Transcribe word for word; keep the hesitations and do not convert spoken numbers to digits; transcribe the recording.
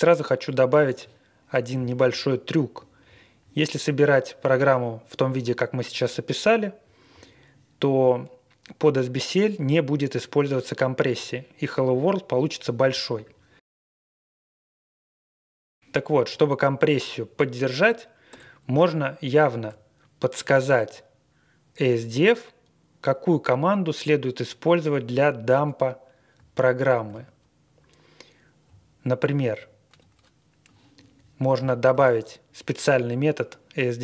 Сразу хочу добавить один небольшой трюк. Если собирать программу в том виде, как мы сейчас описали, то под эс би си эл не будет использоваться компрессия, и Hello World получится большой. Так вот, чтобы компрессию поддержать, можно явно подсказать эй эс ди эф, какую команду следует использовать для дампа программы. Например, можно добавить специальный метод эй эс ди эф